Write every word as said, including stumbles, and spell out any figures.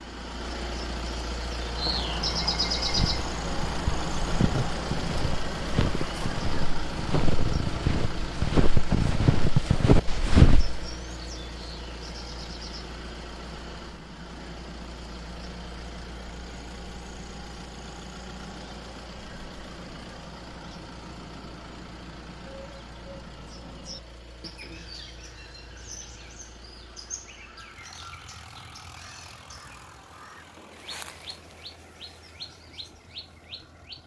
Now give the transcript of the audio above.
(no speech)